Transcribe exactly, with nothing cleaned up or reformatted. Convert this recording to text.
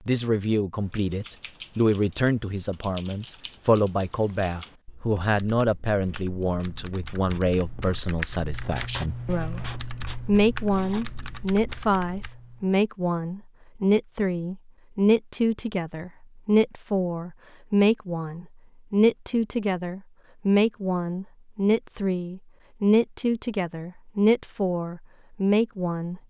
This review completed, Louis returned to his apartments, followed by Colbert, who had not apparently warmed with one ray of personal satisfaction. Row. Make one, knit five, make one, knit three, knit two together, knit four, make one, knit two together, make one, knit three, knit two together, knit four, make one,